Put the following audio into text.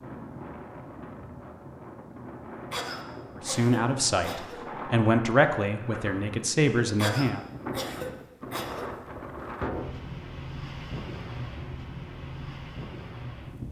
were soon out of sight and went directly with their naked sabers in their hand.